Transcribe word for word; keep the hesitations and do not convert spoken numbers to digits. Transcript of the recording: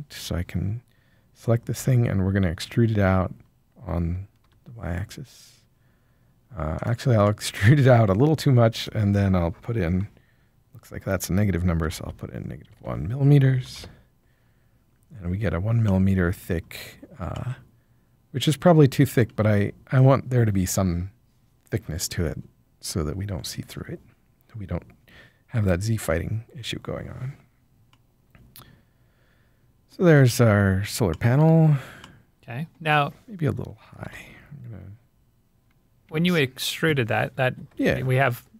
So I can select this thing, and we're going to extrude it out on the y-axis. Uh, actually, I'll extrude it out a little too much, and then I'll put in, looks like that's a negative number, so I'll put in negative one millimeters. And we get a one millimeter thick, uh, which is probably too thick, but I, I want there to be some thickness to it so that we don't see through it. So we don't have that Z-fighting issue going on. So there's our solar panel. Okay. Now, maybe a little high. I'm gonna, when you extruded that, that yeah. we have